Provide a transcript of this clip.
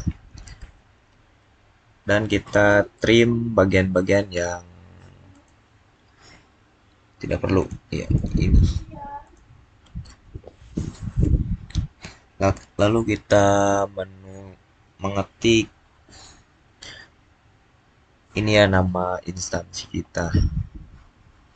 Dan kita trim bagian-bagian yang tidak perlu, ya ini. Lalu kita mengetik ini ya nama instansi kita.